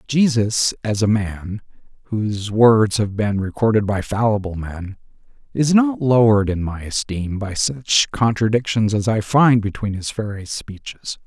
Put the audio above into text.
Jesus, as a man, whose words have been recorded by fallible men, is not lowered in my esteem by such contradictions as I find between his various speeches.